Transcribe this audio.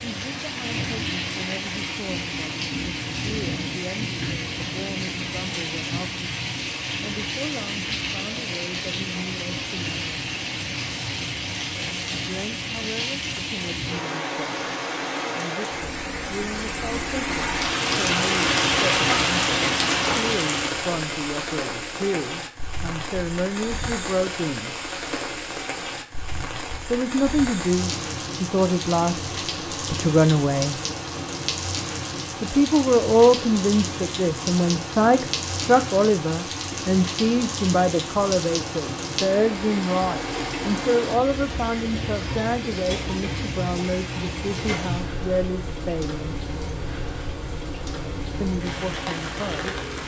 Sizce harika sana bir şey soracağım. The ending, the poem is stronger than objects. And before long, he found a way that he knew was familiar. At length, however, the connection was broken. As if during a thoughtful pause, Hermione clearly, upon the operator, clearly, unceremoniously broke in. There was nothing to do, he thought at last, but to run away. The people were all convinced of this, and when Sikes struck Oliver and seized him by the collar, they served him right. And so Oliver found himself dragged away from Mr. Brownlow to the busy house where lived Fabian. Then he was washed in the tub,